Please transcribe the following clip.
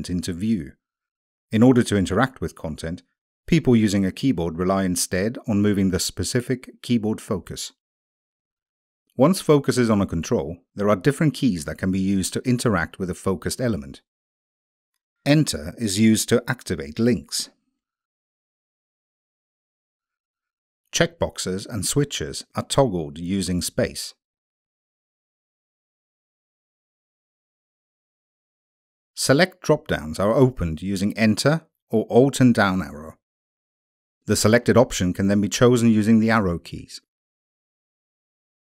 into view. In order to interact with content, people using a keyboard rely instead on moving the specific keyboard focus. Once focus is on a control, there are different keys that can be used to interact with a focused element. Enter is used to activate links. Checkboxes and switches are toggled using space. Select drop-downs are opened using Enter or Alt and down arrow. The selected option can then be chosen using the arrow keys.